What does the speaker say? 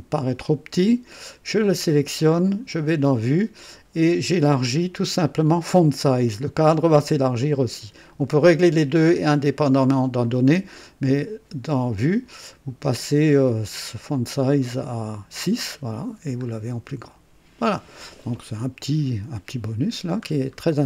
paraît trop petit, je le sélectionne, je vais dans Vue et j'élargis tout simplement Font Size. Le cadre va s'élargir aussi. On peut régler les deux indépendamment dans Données, mais dans Vue, vous passez ce Font Size à 6, voilà, et vous l'avez en plus grand. Voilà, donc c'est un petit bonus là qui est très intéressant.